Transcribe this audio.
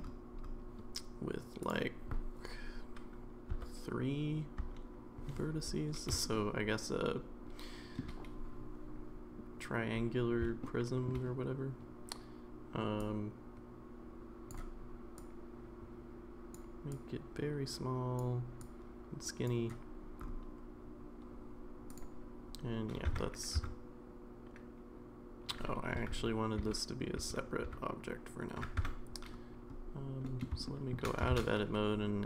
with like 3 vertices. So I guess a triangular prism or whatever. Make it very small and skinny. And yeah, that's... Oh, I actually wanted this to be a separate object for now. So let me go out of edit mode and